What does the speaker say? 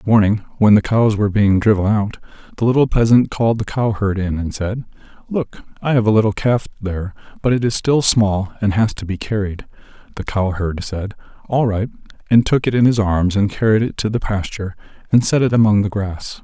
Morning, when the cows were being driven out, the little peasant called the cowherd in and said, "Look, I have a little calf there, but it is still small and has to be carried." The cowherd said, "All right," and took it in his arms and carried it to the pasture and set it among the grass.